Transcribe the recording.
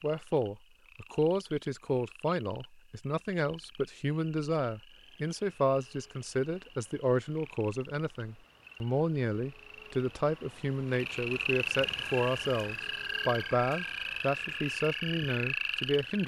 Wherefore, a cause which is called final is nothing else but human desire, insofar as it is considered as the original cause of anything, more nearly to the type of human nature which we have set before ourselves, by bad, that which we certainly know to be a hindrance